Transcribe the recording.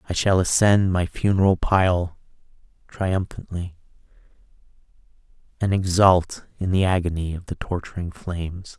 I shall ascend my funeral pile triumphantly and exult in the agony of the torturing flames.